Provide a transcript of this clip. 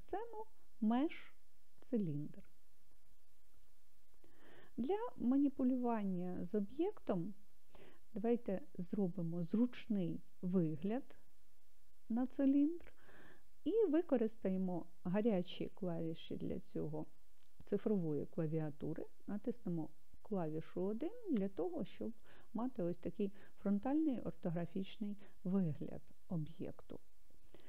сцену меш-циліндр. Для маніпулювання з об'єктом давайте зробимо зручний вигляд на циліндр і використаємо гарячі клавіші для цього цифрової клавіатури. Натиснемо клавішу 1 для того, щоб мати ось такий фронтальний ортографічний вигляд об'єкту.